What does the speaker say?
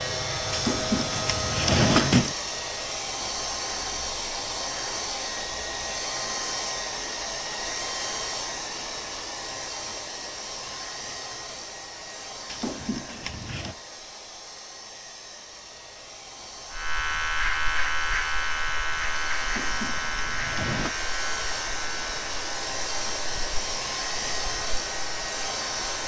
(no speech)